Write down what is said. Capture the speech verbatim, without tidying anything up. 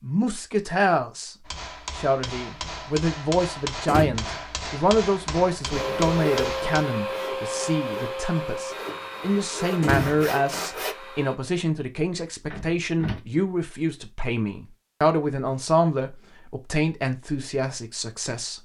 "Musketeers!" shouted he, with the voice of a giant, with one of those voices which dominated the cannon, the sea, the tempest, in the same manner as, in opposition to the king's expectation, you refused to pay me. Shouted with an ensemble, obtained enthusiastic success.